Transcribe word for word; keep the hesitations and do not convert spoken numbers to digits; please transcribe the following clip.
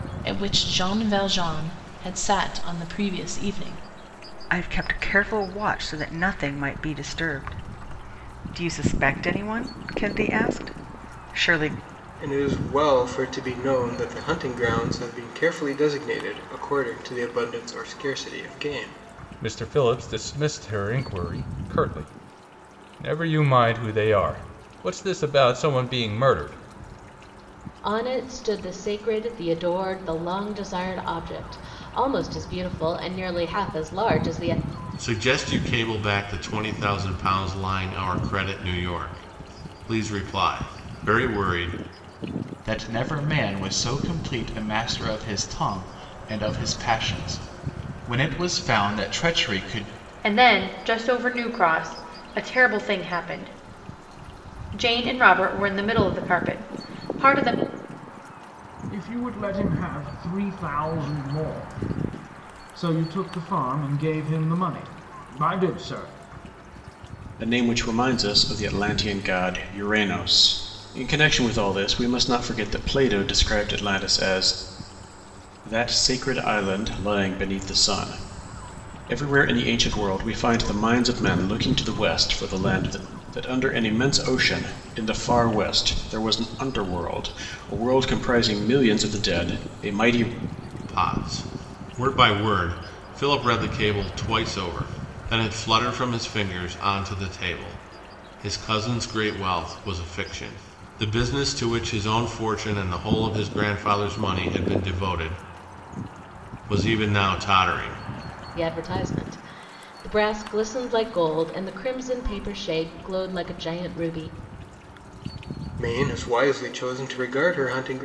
at which Jean Valjean had sat on the previous evening. I have kept a careful watch so that nothing might be disturbed. Do you suspect anyone? Kennedy asked. Surely. And it is well for it to be known that the hunting grounds have been carefully designated according to the abundance or scarcity of game. Mister Phillips dismissed her inquiry curtly. Never you mind who they are. What's this about someone being murdered? On it stood the sacred, the adored, the long-desired object, almost as beautiful and nearly half as large as the... Suggest you cable back the twenty thousand pounds lying our credit New York. Please reply. Very worried. That never man was so complete a master of his tongue and of his passions. When it was found that treachery could... And then, just over New Cross, a terrible thing happened. Jane and Robert were in the middle of the carpet. Part of the... If you would let him have three thousand more. So you took the farm and gave him the money. I did, sir. A name which reminds us of the Atlantean god Uranos. In connection with all this, we must not forget that Plato described Atlantis as that sacred island lying beneath the sun. Everywhere in the ancient world we find the minds of men looking to the west for the land that, that under an immense ocean, in the far west, there was an underworld, a world comprising millions of the dead, a mighty... Pause. Word by word, Philip read the cable twice over, then it fluttered from his fingers onto the table. His cousin's great wealth was a fiction. The business to which his own fortune and the whole of his grandfather's money had been devoted was even now tottering. The advertisement. The brass glistened like gold, and the crimson paper shade glowed like a giant ruby. Maine has wisely chosen to regard her hunting